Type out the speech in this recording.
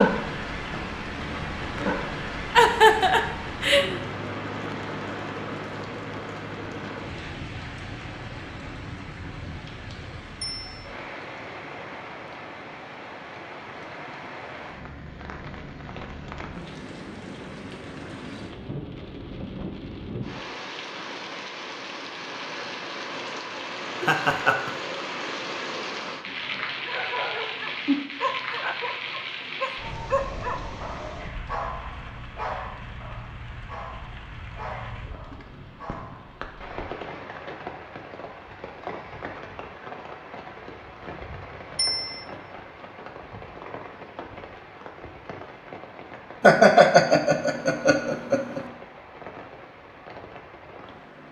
(no speech)